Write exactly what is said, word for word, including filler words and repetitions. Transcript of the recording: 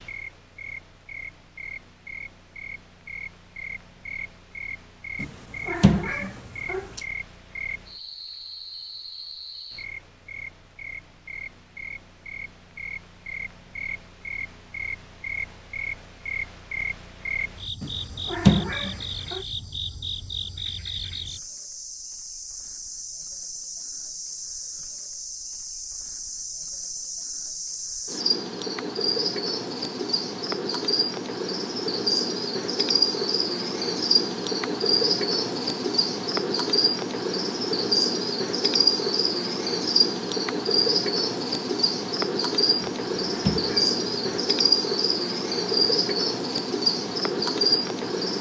(no speech)